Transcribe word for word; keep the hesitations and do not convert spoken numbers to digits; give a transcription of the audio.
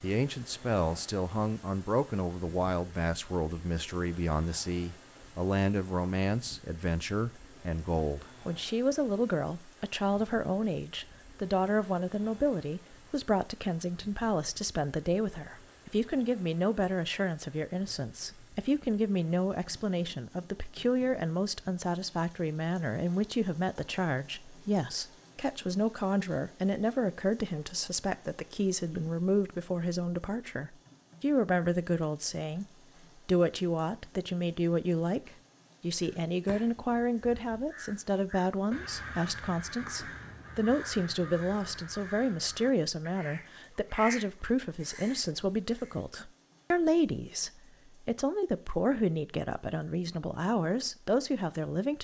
The ancient spell still hung unbroken over the wild, vast world of mystery beyond the sea, a land of romance, adventure, and gold. When she was a little girl, a child of her own age, the daughter of one of the nobility, was brought to Kensington Palace to spend the day with her. If you can give me no better assurance of your innocence, if you can give me no explanation of the peculiar and most unsatisfactory manner in which you have met the charge, yes. Ketch was no conjurer, and it never occurred to him to suspect that the keys had been removed before his own departure. Do you remember the good old saying, "Do what you ought, that you may do what you like"? Do you see any good in acquiring good habits instead of bad ones? Asked Constance. The note seems to have been lost in so very mysterious a manner that positive proof of his innocence will be difficult. Dear ladies, it's only the poor who need get up at unreasonable hours. Those who have their living to